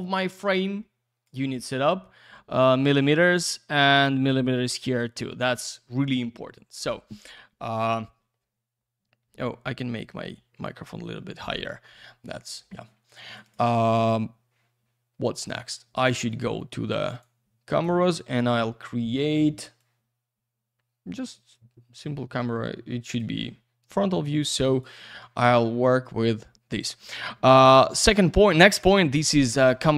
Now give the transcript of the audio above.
my frame unit setup, millimeters and millimeters here too. That's really important. So oh, I can make my microphone a little bit higher. That's, yeah. What's next? I should go to the cameras and I'll create just simple camera. It should be frontal view, so I'll work with this. Next point, this is camera